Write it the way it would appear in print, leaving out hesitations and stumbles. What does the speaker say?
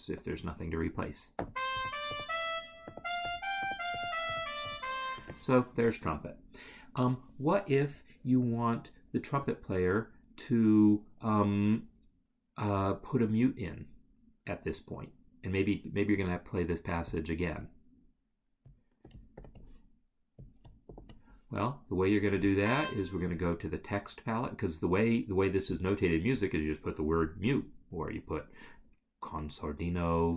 if there's nothing to replace. So there's trumpet. What if you want the trumpet player to put a mute in at this point? And maybe you're going to have to play this passage again. Well, the way you're going to do that is we're going to go to the text palette, because the way this is notated in music is you just put the word mute, or you put con sordino